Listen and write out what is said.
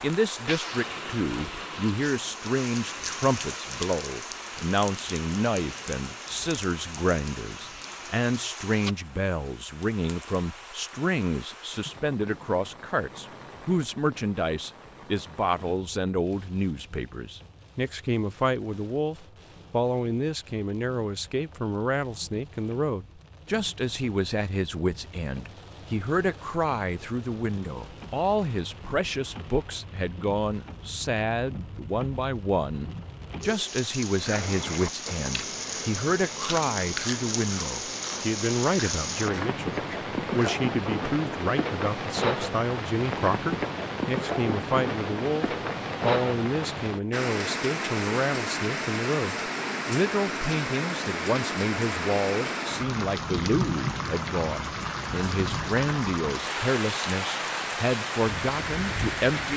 In this district, too, you hear strange trumpets blow, announcing knife and scissors grinders, and strange bells ringing from strings suspended across carts, whose merchandise is bottles and old newspapers. Next came a fight with a wolf. Following this came a narrow escape from a rattlesnake in the road. Just as he was at his wit's end, he heard a cry through the window. All his precious books had gone sad one by one. Just as he was at his wit's end, he heard a cry through the window. He had been right about Jerry Mitchell. Was he to be proved right about the self-styled Jimmy Crocker? Next came a fight with a wolf. Following this came a narrow escape from a rattlesnake in the road. Little paintings that once made his walls seem like the Louvre had gone. In his grandiose carelessness, had forgotten to empty